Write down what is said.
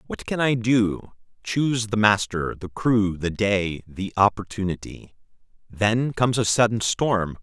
What can I do? Choose the master, the crew, the day, the opportunity. Then comes a sudden storm.